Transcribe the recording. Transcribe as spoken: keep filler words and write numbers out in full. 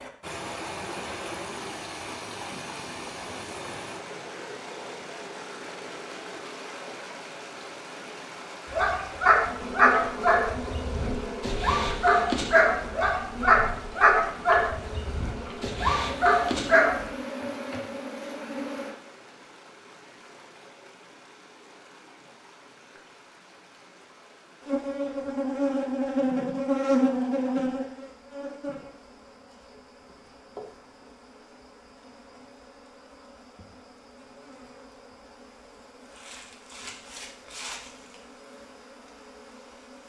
(no speech)